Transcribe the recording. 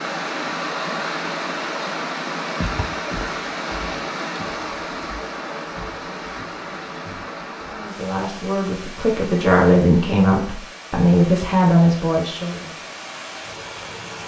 The last word with the click of the jar lid and came up, I mean, with his hand on his boy's shoulder.